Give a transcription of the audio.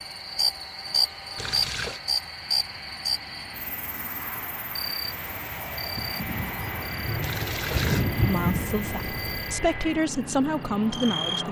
Spectators had somehow come to the knowledge that